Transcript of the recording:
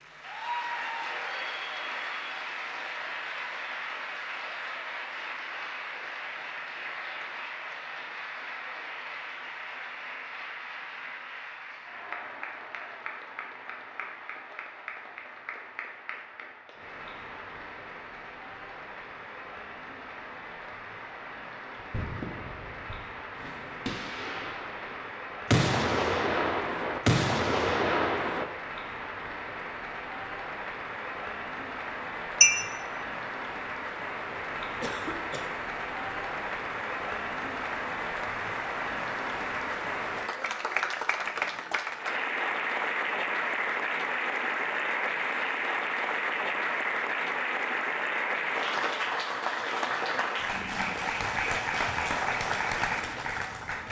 (no speech)